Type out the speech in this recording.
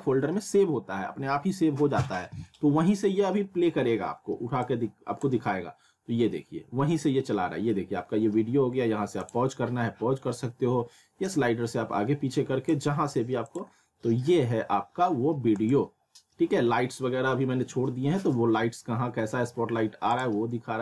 Folder में save होता है, अपने आप ही सेव हो जाता है। तो वहीं से ये अभी प्ले करेगा, आपको उठा के आपको दिखाएगा। तो ये देखिए वहीं से ये चला रहा है। ये देखिए आपका ये वीडियो हो गया, यहाँ से आप पॉज करना है पॉज कर सकते हो, ये स्लाइडर से आप आगे पीछे करके जहां से भी आपको। तो ये है आपका वो वीडियो, ठीक है। लाइट्स वगैरह भी मैंने छोड़ दिए हैं, तो वो लाइट्स कहाँ कैसा स्पॉटलाइट आ रहा है वो दिखा रहा है।